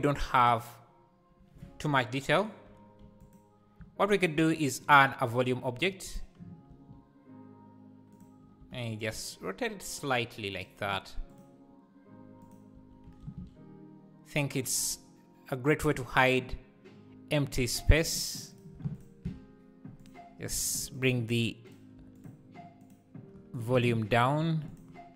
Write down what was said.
don't have too much detail, what we can do is add a volume object and just rotate it slightly like that. I think it's a great way to hide empty space. Just bring the volume down